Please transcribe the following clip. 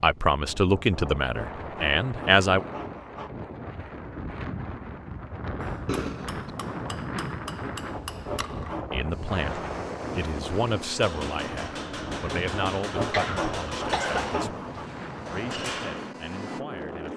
I promised to look into the matter, and as I... in the plant. It is one of several I have, but they have not all been cut and polished as that this one. Raised his head and inquired in a